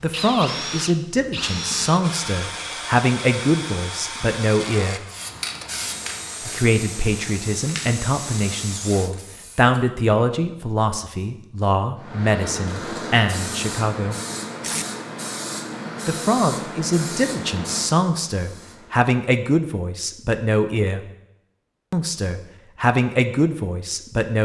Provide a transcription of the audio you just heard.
The frog is a diligent songster, having a good voice but no ear. He created patriotism and taught the nation's war, founded theology, philosophy, law, medicine, and Chicago. The frog is a diligent songster, having a good voice but no ear. Songster, having a good voice but no